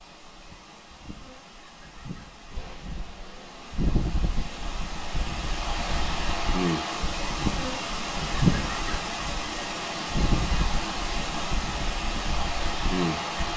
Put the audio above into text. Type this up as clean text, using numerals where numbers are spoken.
Mm. Mm.